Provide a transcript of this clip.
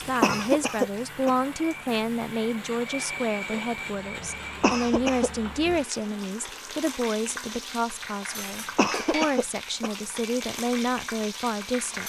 Scott and his brothers belonged to a clan that made Georgia Square their headquarters, and their nearest and dearest enemies were the boys of the Cross Causeway, the poorer section of the city that lay not very far distant.